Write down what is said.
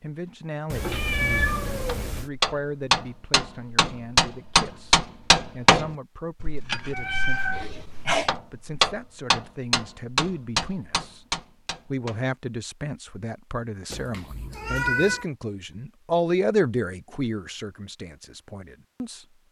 Conventionality require that it be placed on your hand with a kiss and some appropriate bit of sentiment. But since that sort of thing is tabooed between us, we will have to dispense with that part of the ceremony. And to this conclusion, all the other very queer circumstances pointed.